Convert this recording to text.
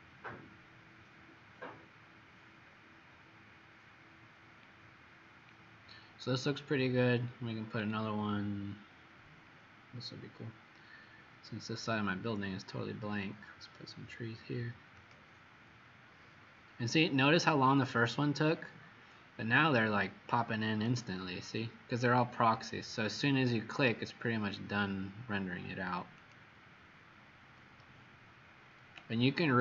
So this looks pretty good. We can put another one. This will be cool. Since this side of my building is totally blank, let's put some trees here. And see, notice how long the first one took? But now they're like popping in instantly, see? Because they're all proxies. So as soon as you click, it's pretty much done rendering it out. And you can